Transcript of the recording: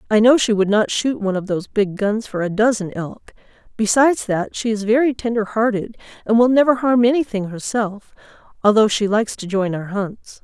I know she would not shoot one of those big guns for a dozen elk. Besides that, she is very tender-hearted and will never harm anything herself, although she likes to join our hunts.